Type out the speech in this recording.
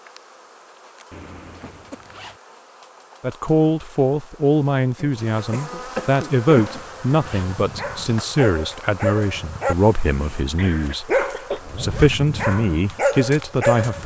that called forth all my enthusiasm, that evoked nothing but sincerest admiration. Rob him of his news. Sufficient for me is it that I have